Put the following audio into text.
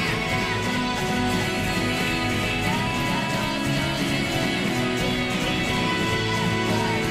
(no speech)